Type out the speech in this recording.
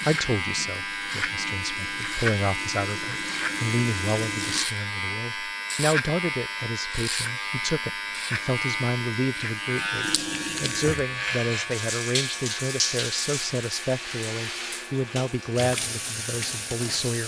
"I told you so," said Mr. Inspector, pulling off his outer coat and leaning well over the steering of the wheel. He now darted it at his patron, who took it, and felt his mind relieved of a great weight, observing that as they had arranged their joint affairs so satisfactorily, he would now be glad to look into those of Bully Sawyer